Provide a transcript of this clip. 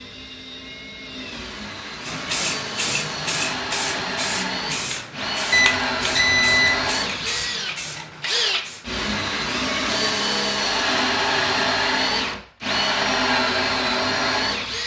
(no speech)